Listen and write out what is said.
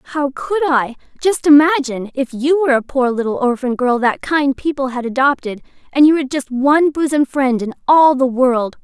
How could I? Just imagine if you were a poor little orphan girl that kind people had adopted, and you were just one bosom friend in all the world.